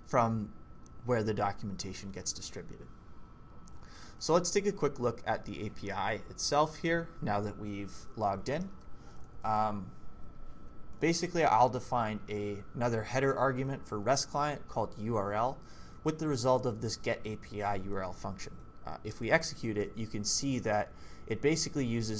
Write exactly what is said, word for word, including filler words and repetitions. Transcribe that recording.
from where the documentation gets distributed. So let's take a quick look at the A P I itself here now that we've logged in. Um, basically, I'll define a, another header argument for REST client called U R L with the result of this get A P I U R L function. Uh, if we execute it, you can see that it basically uses